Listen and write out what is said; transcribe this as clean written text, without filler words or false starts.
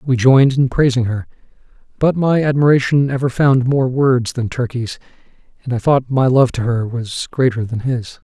We joined in praising her, but my admiration ever found more words than Turkey's, and I thought my love to her was greater than his.